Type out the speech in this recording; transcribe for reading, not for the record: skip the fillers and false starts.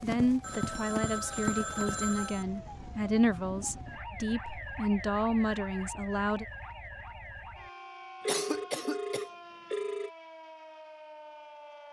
Then the twilight obscurity closed in again. At intervals, deep and dull mutterings aloud.